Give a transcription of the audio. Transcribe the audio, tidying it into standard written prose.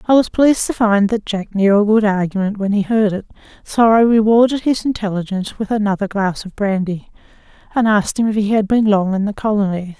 I was pleased to find that Jack knew a good argument when he heard it, so I rewarded his intelligence with another glass of brandy, and asked him if he had been long in the colony.